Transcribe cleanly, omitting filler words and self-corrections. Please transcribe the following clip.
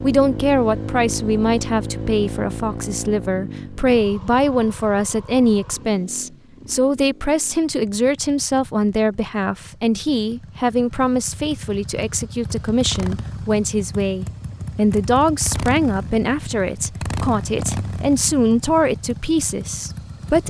We don't care what price we might have to pay for a fox's liver. Pray, buy one for us at any expense." So they pressed him to exert himself on their behalf, and he, having promised faithfully to execute the commission, went his way. And the dogs sprang up and after it, caught it, and soon tore it to pieces. But